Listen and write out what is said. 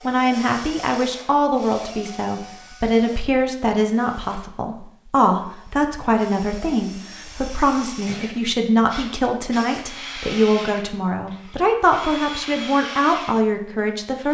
When I am happy, I wish all the world to be so, but it appears that is not possible." "Ah, that's quite another thing. But promise me, if you should not be killed to night, that you will go to morrow." "But I thought perhaps you had worn out all your courage the first night."